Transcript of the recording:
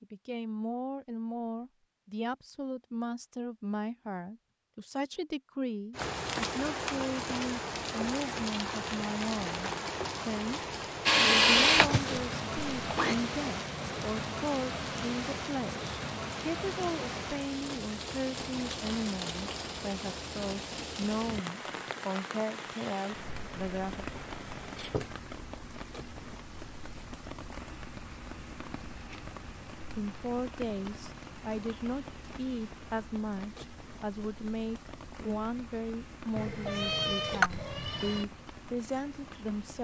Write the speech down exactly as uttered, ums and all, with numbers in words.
He became more and more the absolute master of my heart, to such a degree as not to leave me a movement of my own. Then I no longer speak in death, or talk in the flesh, capable of paining or hurting anyone I have thought, known, or heard tell telegraphically. In four days I did not eat as much as would make one very moderate repast. They presented themselves